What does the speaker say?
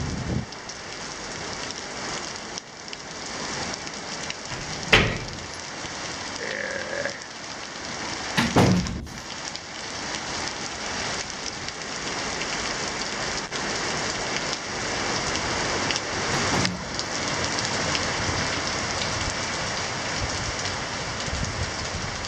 (no speech)